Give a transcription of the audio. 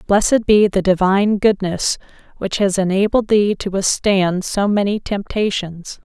Blessed be the divine goodness which has enabled thee to withstand so many temptations.